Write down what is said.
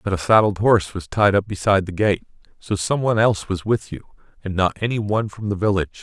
but a saddled horse was tied up beside the gate, so someone else was with you, and not any one from the village.